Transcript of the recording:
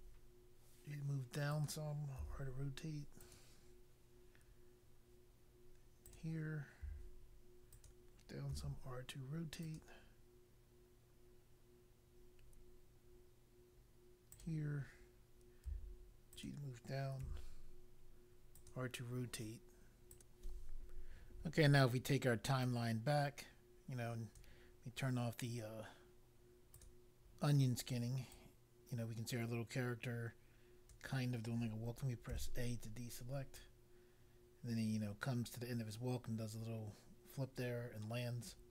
Do you move down some or to rotate here, down some or to rotate here, G to move down, or to rotate. Okay, now if we take our timeline back, you know, and we turn off the onion skinning, you know, we can see our little character kind of doing like a walk. Let me press A to deselect. And then he, you know, comes to the end of his walk and does a little flip there and lands.